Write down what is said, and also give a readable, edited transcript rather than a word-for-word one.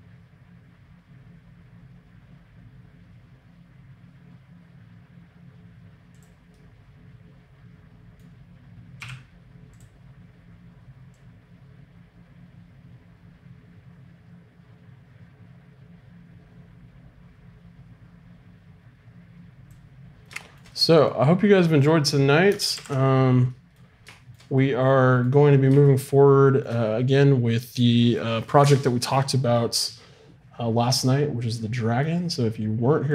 So I hope you guys have enjoyed tonight. We are going to be moving forward again with the project that we talked about last night, which is the dragon. So if you weren't here